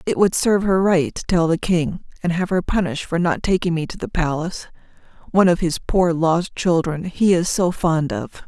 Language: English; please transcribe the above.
It would serve her right to tell the king and have her punished for not taking me to the palace, one of his poor lost children he is so fond of.